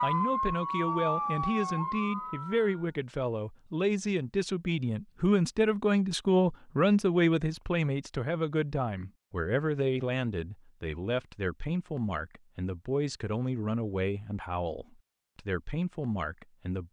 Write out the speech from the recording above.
I know Pinocchio well, and he is indeed a very wicked fellow, lazy and disobedient, who instead of going to school, runs away with his playmates to have a good time. Wherever they landed, they left their painful mark, and the boys could only run away and howl. Their painful mark, and the